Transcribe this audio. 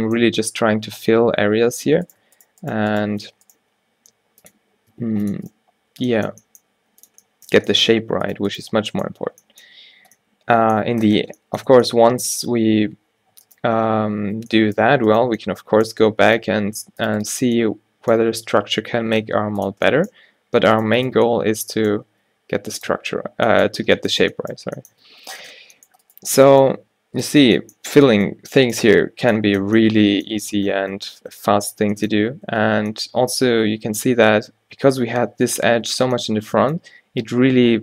I'm really just trying to fill areas here, and yeah, get the shape right, which is much more important. Of course, once we do that, well, we can of course go back and see whether the structure can make our model better. But our main goal is to get the structure, to get the shape right. Sorry. So you see, filling things here can be really easy and a fast thing to do. And also you can see that because we had this edge so much in the front, it really